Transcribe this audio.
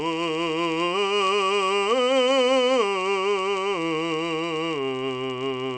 (no speech)